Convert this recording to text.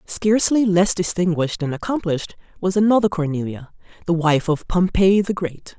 Scarcely less distinguished and accomplished was another Cornelia, the wife of Pompey the Great.